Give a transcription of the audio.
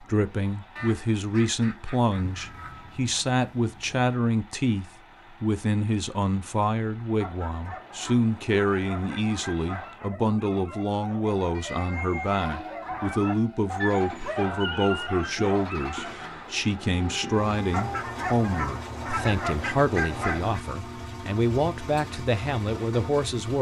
Dripping with his recent plunge, he sat with chattering teeth within his unfired wigwam, soon carrying easily a bundle of long willows on her back. With a loop of rope over both her shoulders, she came striding homeward. Thanked him heartily for the offer, and we walked back to the hamlet where the horses were.